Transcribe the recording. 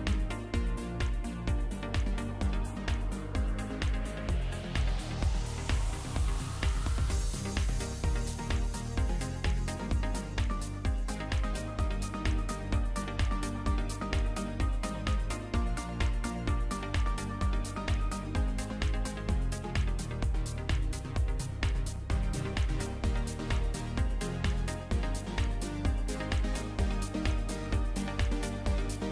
(no speech)